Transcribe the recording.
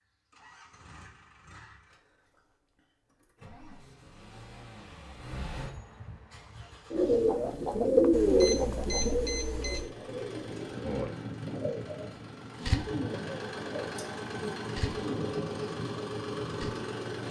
(no speech)